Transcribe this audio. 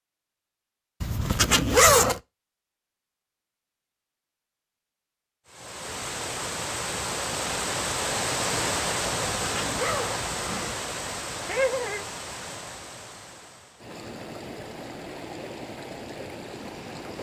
(no speech)